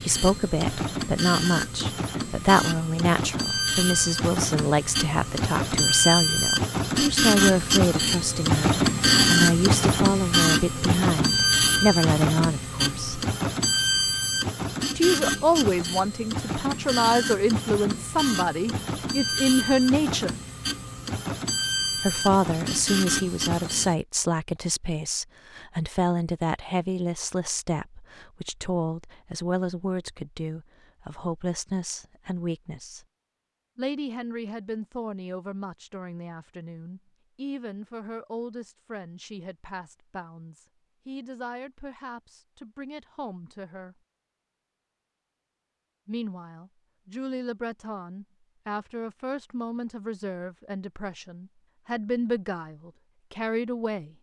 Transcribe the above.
He spoke a bit, but not much. But that were only natural, for Mrs. Wilson likes to have the talk to hersel, you know. First I were afraid of trusting her, and I used to follow her a bit behind, never letting on, of course. She's always wanting to patronize or influence somebody. It's in her nature. Her father, as soon as he was out of sight, slackened his pace, and fell into that heavy, listless step, which told, as well as words could do, of hopelessness and weakness. Lady Henry had been thorny over much during the afternoon. Even for her oldest friend she had passed bounds. He desired, perhaps, to bring it home to her. Meanwhile, Julie Le Breton, after a first moment of reserve and depression, had been beguiled, carried away,